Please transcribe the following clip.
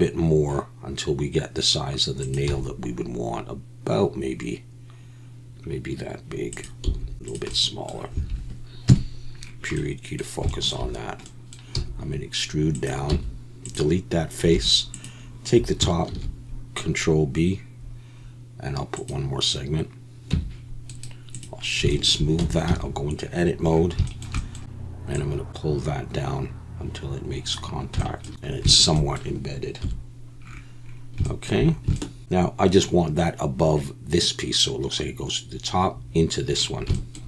bit more until we get the size of the nail that we would want, about maybe that big, a little bit smaller. Period key to focus on that. I'm going to extrude down, delete that face, take the top, Control B, and I'll put one more segment. I'll shade smooth that. I'll go into edit mode, and I'm going to pull that down until it makes contact and it's somewhat embedded. Okay, now I just want that above this piece, so it looks like it goes to the top into this one.